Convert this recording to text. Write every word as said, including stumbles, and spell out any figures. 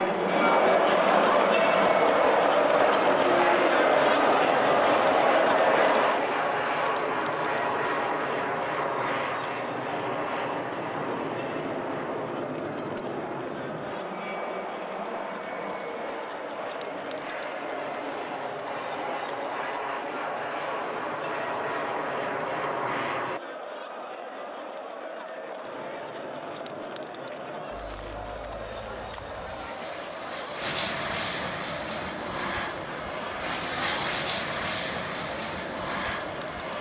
(no speech)